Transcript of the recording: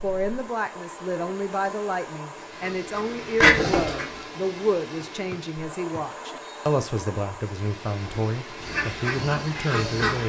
For in the blackness lit only by the lightning and its own eerie glow, the wood was changing as he watched. Jealous was the Black of his new-found toy, but he would not return to the grave.